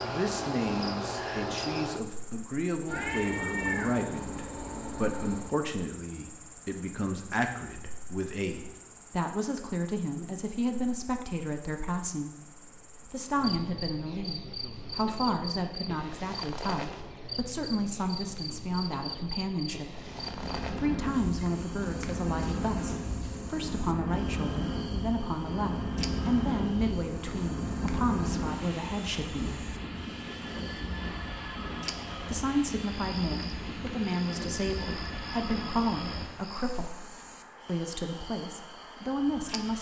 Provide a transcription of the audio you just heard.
This names a cheese of agreeable flavor when ripened, but unfortunately it becomes acrid with age. That was as clear to him as if he had been a spectator at their passing. The stallion had been in the lead. How far, Zeb could not exactly tell, but certainly some distance beyond that of companionship. 3 times one of the birds has alighted thus: first upon the right shoulder, then upon the left, and then, midway between, upon the spot where the head should be. The sign signified more: that the man was disabled, had been crawling, a cripple. As to the place, though in this I must